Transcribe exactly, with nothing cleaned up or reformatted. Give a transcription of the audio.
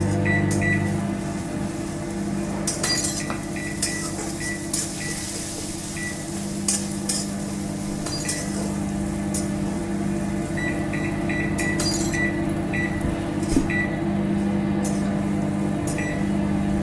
(no speech)